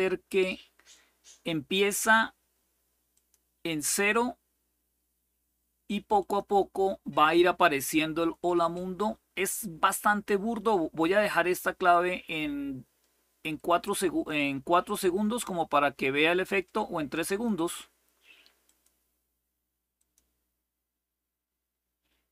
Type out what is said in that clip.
que empieza en 0 y poco a poco va a ir apareciendo el hola mundo. Es bastante burdo. Voy a dejar esta clave en 4 segundos como para que vea el efecto, o en 3 segundos.